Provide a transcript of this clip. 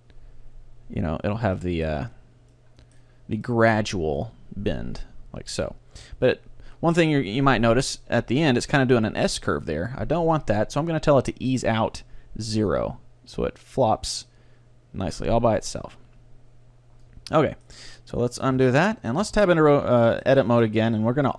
you know, it'll have the gradual bend, like so. But one thing you might notice at the end, it's kind of doing an S-curve there. I don't want that, so I'm going to tell it to ease out 0. So it flops nicely all by itself. Okay, so let's undo that, and let's tab into edit mode again, and we're going to